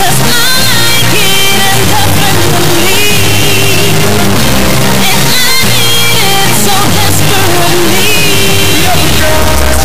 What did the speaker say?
(no speech)